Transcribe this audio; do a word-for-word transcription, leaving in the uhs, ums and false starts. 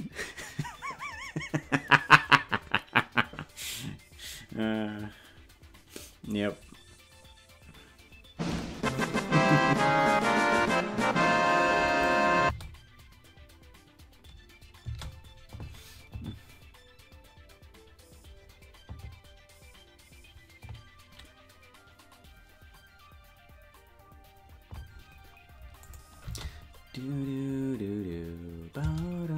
uh, yep. Do do do do.